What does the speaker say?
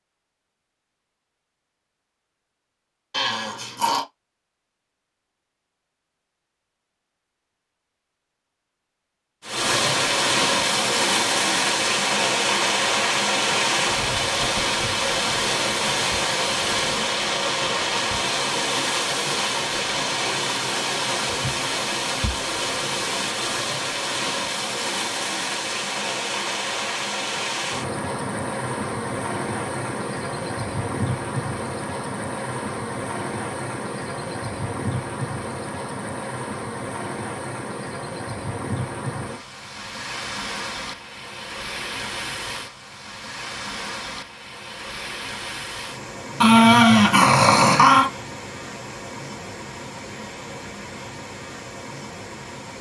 (no speech)